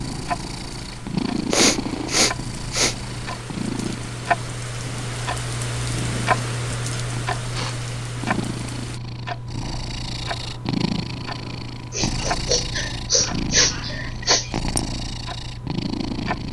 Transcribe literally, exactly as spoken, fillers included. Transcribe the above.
(no speech)